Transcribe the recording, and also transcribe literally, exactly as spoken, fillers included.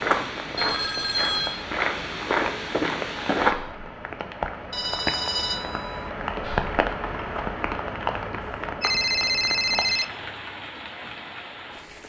(no speech)